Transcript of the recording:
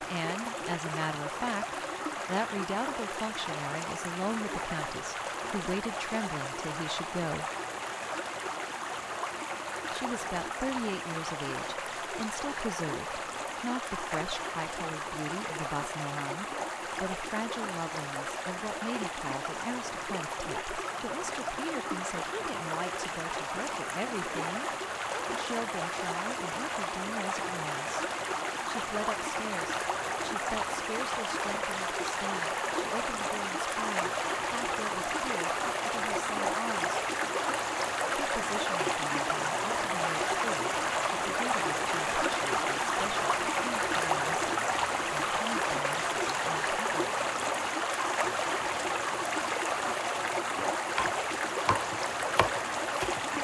And, as a matter of fact, that redoubtable functionary was alone with the Countess, who waited trembling till he should go. She was about 38 years of age, and still preserved, not the fresh, high-colored beauty of the Basnelon, but a fragile loveliness of what may be called an aristocratic type. But Mr. Peterkin said he didn't like to go to bed for everything. The children tried, and after dinner as it was. She fled upstairs. She felt scarcely strength enough to stand. She opened the door and sprang, half filled with tears, into her son's arms. Her position was not ought to be made clear, but the reader was to appreciate the expression of huge caresses and kind caresses of all people.